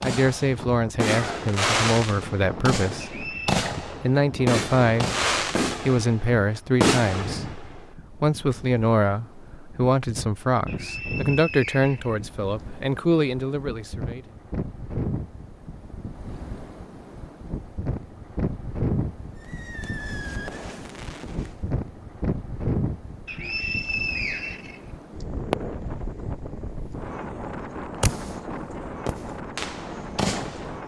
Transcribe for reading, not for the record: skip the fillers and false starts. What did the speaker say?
I dare say Florence had asked him to come over for that purpose. In 1905, he was in Paris 3 times. Once with Leonora, who wanted some frocks. The conductor turned towards Philip and coolly and deliberately surveyed him.